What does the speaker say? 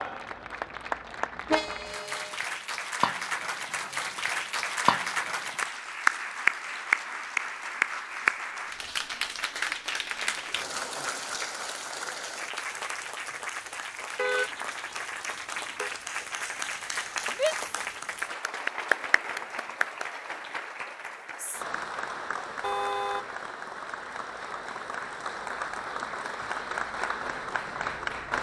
(no speech)